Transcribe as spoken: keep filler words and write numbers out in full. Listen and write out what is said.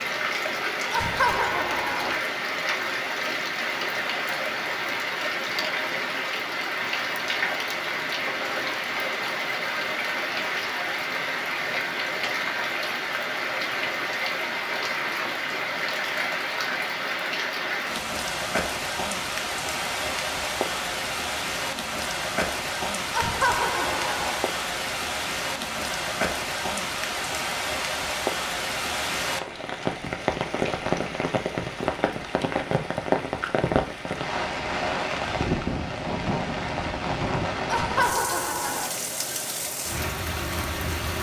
(no speech)